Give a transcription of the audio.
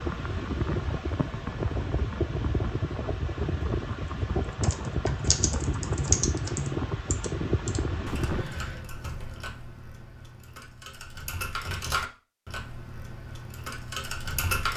(no speech)